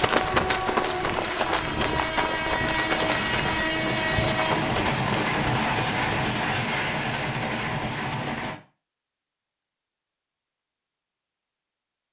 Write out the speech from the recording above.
(no speech)